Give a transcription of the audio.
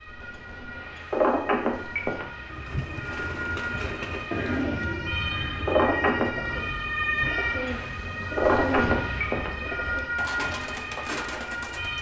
(no speech)